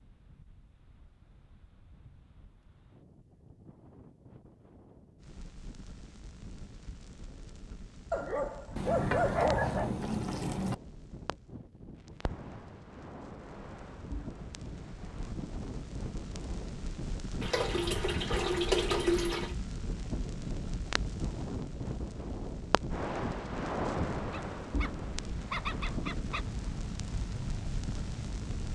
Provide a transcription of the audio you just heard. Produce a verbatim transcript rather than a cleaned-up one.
(no speech)